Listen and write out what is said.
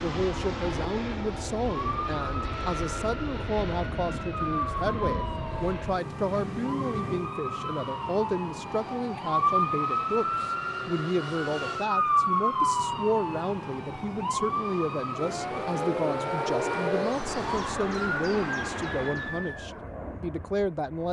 The whole ship resounded with song, and as a sudden combat caused her to lose headway, one tried to harpoon the leaping fish, another hauled in the struggling catch on baited hooks. When he had heard all the facts, Eumolpus swore roundly that he would certainly avenge us, as the gods were just and would not suffer so many villains to go unpunished. He declared that unless